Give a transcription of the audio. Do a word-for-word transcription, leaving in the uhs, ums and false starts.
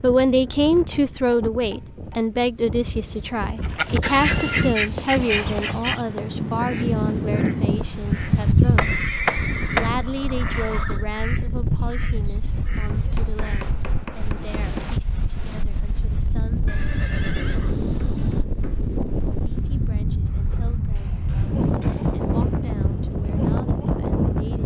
But when they came to throw the weight, and begged Odysseus to try, he cast a stone heavier than all others far beyond where the Phaeacians had thrown it. Gladly they drove the rams of Polyphemus on to the land, and there feasted together until the sun went down. Leafy branches and hill grass they mounted, and walked down to where Nausicaa and the maidens